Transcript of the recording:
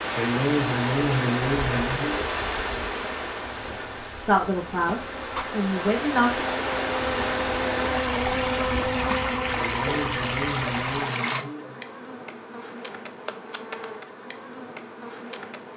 Thought little Klaus, and you went and knocked.